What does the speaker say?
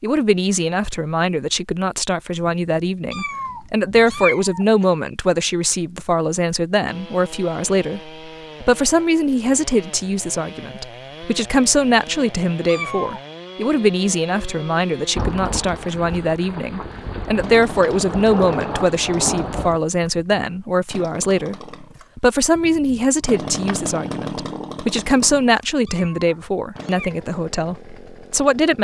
It would have been easy enough to remind her that she could not start for Joigny that evening, and that therefore it was of no moment whether she received the Farlows' answer then, or a few hours later. But for some reason he hesitated to use this argument, which had come so naturally to him the day before. It would have been easy enough to remind her that she could not start for Joigny that evening, and that therefore it was of no moment whether she received the Farlows' answer then, or a few hours later. But for some reason he hesitated to use this argument, which had come so naturally to him the day before, nothing at the hotel. So what did it matter?